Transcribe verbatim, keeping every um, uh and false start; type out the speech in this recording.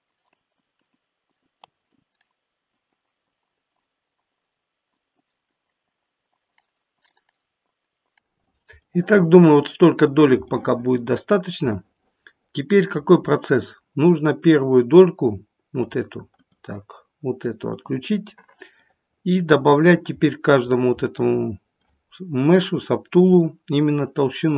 Итак, думаю, вот столько долек пока будет достаточно. Теперь какой процесс? Нужно первую дольку, вот эту, так, вот эту отключить. И добавлять теперь каждому вот этому мешу, сабтулу именно толщину.